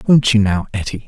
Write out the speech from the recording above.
Won't you now, Etty?